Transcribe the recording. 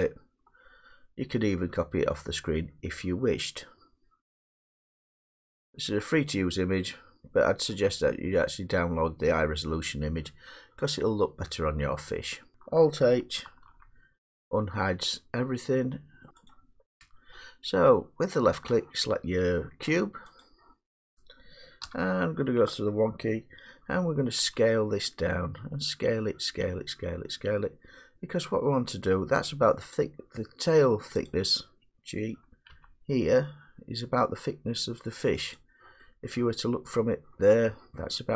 it. You could even copy it off the screen if you wished. This is a free to use image, but I'd suggest that you actually download the high resolution image because it'll look better on your fish. Alt H unhides everything. So with the left click, select your cube. And I'm going to go to the 1 key and we're going to scale this down and scale it, because what we want to do, that's about the tail thickness. G here is about the thickness of the fish. If you were to look from it there, that's about